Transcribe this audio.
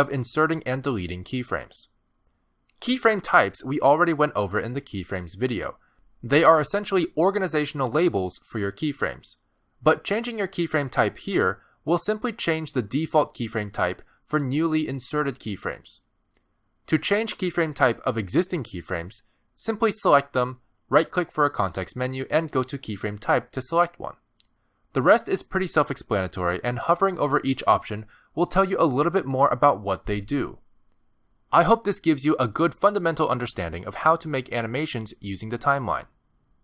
of inserting and deleting keyframes. Keyframe types we already went over in the keyframes video. They are essentially organizational labels for your keyframes. But changing your keyframe type here will simply change the default keyframe type for newly inserted keyframes. To change keyframe type of existing keyframes, simply select them, right-click for a context menu, and go to keyframe type to select one. The rest is pretty self-explanatory, and hovering over each option will tell you a little bit more about what they do. I hope this gives you a good fundamental understanding of how to make animations using the timeline.